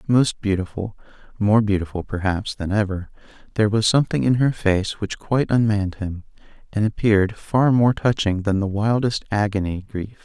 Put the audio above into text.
Most beautiful, more beautiful perhaps than ever, there was something in her face which quite unmanned him, and appeared far more touching than the wildest agony grief.